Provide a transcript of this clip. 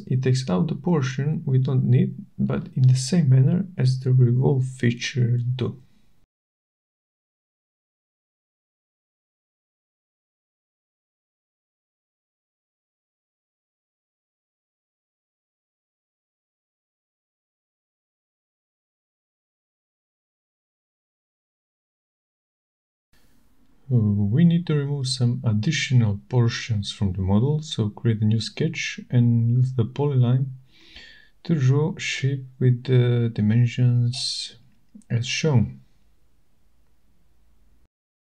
It takes out the portion we don't need, but in the same manner as the revolve feature do. We need to remove some additional portions from the model, so create a new sketch and use the polyline to draw shape with the dimensions as shown.